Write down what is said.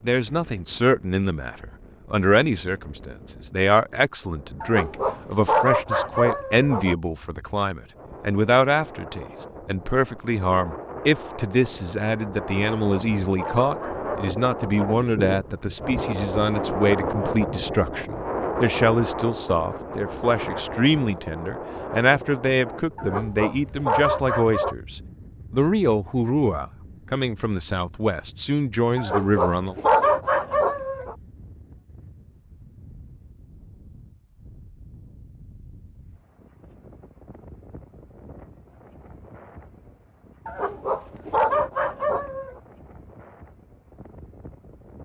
There's nothing certain in the matter. Under any circumstances, they are excellent to drink, of a freshness quite enviable for the climate, and without aftertaste, and perfectly harmless. If to this is added that the animal is easily caught, it is not to be wondered at that the species is on its way to complete destruction. Their shell is still soft, their flesh extremely tender, and after they have cooked them, they eat them just like oysters. The Rio Jurua, coming from the southwest, soon joins the river on the left.